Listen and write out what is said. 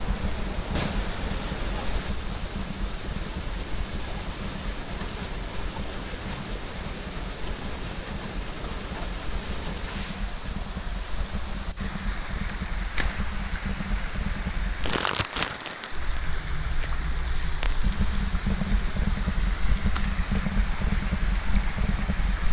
(no speech)